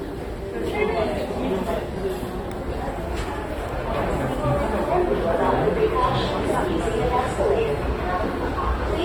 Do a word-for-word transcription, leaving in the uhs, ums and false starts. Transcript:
(no speech)